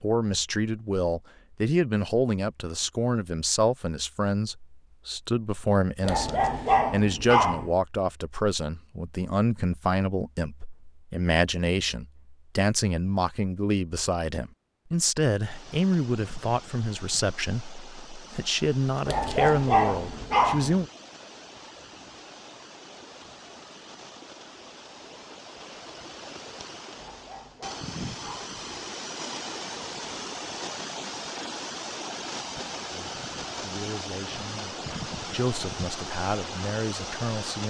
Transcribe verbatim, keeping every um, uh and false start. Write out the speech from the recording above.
poor mistreated Will, that he had been holding up to the scorn of himself and his friends, stood before him innocent, and his judgment walked off to prison with the unconfinable imp, imagination, dancing in mocking glee beside him. Instead, Amory would have thought from his reception that she had not a care in the world. She was the only... realization Joseph must have had of Mary's eternal significance.